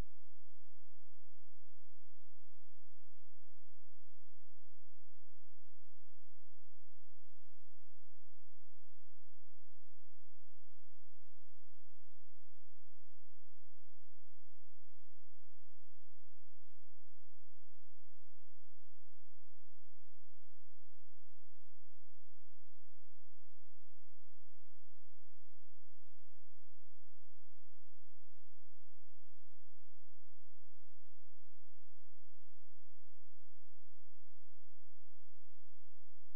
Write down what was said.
(no speech)